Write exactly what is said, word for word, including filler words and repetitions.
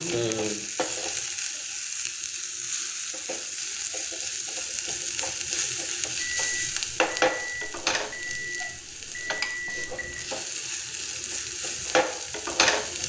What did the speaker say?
Hmm.